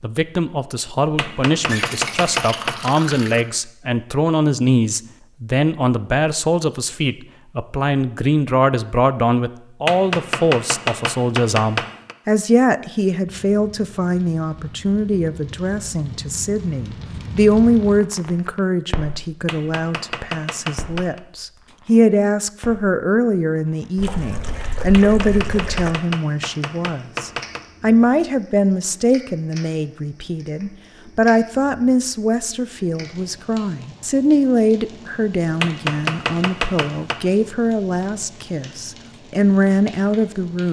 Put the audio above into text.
The victim of this horrible punishment is trussed up, arms and legs, and thrown on his knees. Then on the bare soles of his feet, a pliant green rod is brought down with all the force of a soldier's arm. As yet, he had failed to find the opportunity of addressing to Sidney the only words of encouragement he could allow to pass his lips. He had asked for her earlier in the evening, and nobody could tell him where she was. "I might have been mistaken," the maid repeated, "but I thought Miss Westerfield was crying." Sidney laid her down again on the pillow, gave her a last kiss, and ran out of the room.